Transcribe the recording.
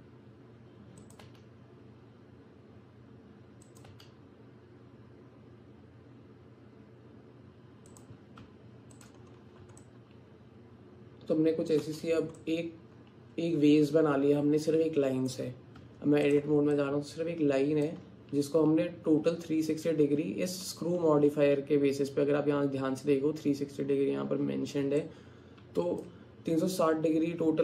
तो हमने कुछ ऐसी सी अब एक वेज बना लिया हमने सिर्फ एक लाइन से। अब मैं एडिट मोड में जा रहा हूँ, सिर्फ एक लाइन है जिसको हमने टोटल 360 डिग्री इस स्क्रू मॉडिफायर के बेसिस पे, अगर आप यहाँ ध्यान से देखो 360 डिग्री यहाँ पर मेंशन्ड है, तो 360 डिग्री टोटल